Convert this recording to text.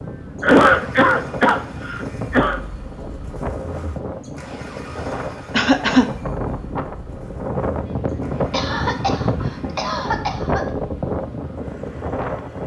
(no speech)